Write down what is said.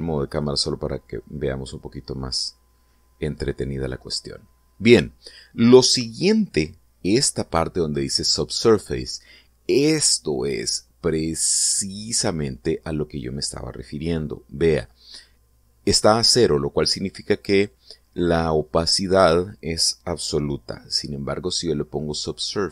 modo de cámara solo para que veamos un poquito más entretenida la cuestión. Bien, lo siguiente, esta parte donde dice Subsurface, esto es precisamente a lo que yo me estaba refiriendo. Vea, está a 0, lo cual significa que la opacidad es absoluta. Sin embargo, si yo le pongo Subsurface,